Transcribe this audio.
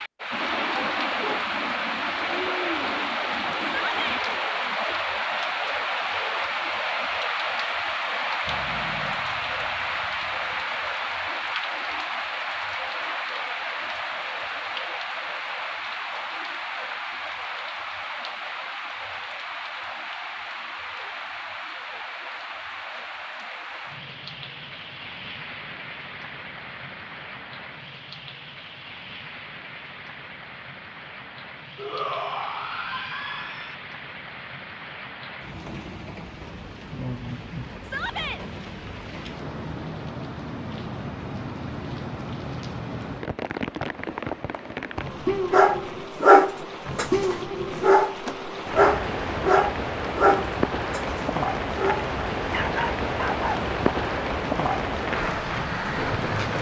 (no speech)